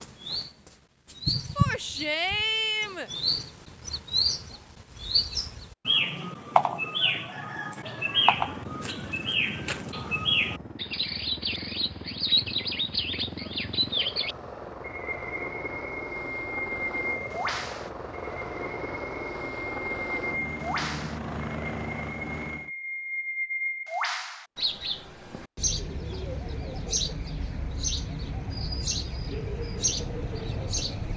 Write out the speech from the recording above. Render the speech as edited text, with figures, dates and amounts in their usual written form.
For shame!